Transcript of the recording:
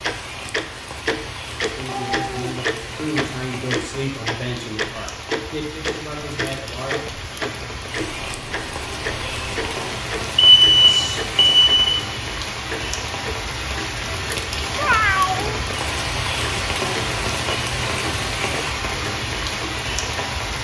Clean the time you go to sleep on the bench in your car. Get pictures about this guy at the bar.